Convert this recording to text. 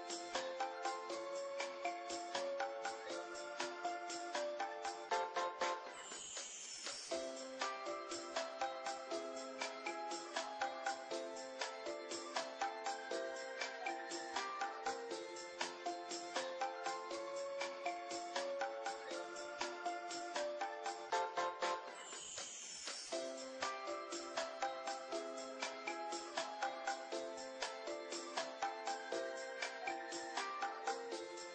(no speech)